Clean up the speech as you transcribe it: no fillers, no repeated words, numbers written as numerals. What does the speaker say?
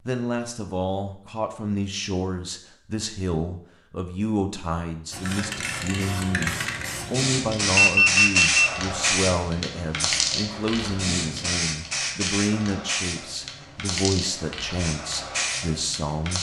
Then last of all, caught from these shores, this hill of you, O tides, the mystic feeling me, only by law of you will swell and ebb, enclosing me within, the brain that shapes, the voice that chants this song.